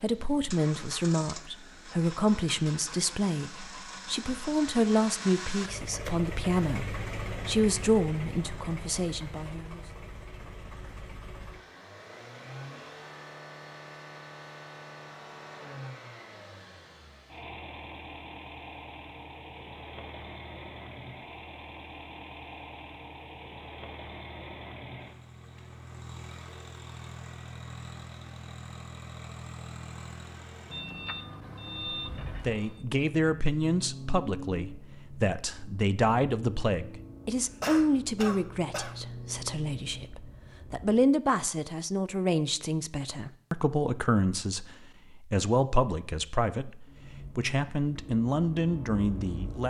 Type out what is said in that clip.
Her deportment was remarked, her accomplishments displayed. She performed her last new pieces upon the piano. She was drawn into conversation by her music. They gave their opinions publicly that they died of the plague. It is only to be regretted, said her ladyship, that Belinda Bassett has not arranged things better. Remarkable occurrences, as well public as private, which happened in London during the last